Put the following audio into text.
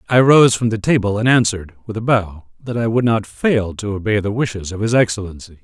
I rose from the table and answered, with a bow, that I would not fail to obey the wishes of His Excellency.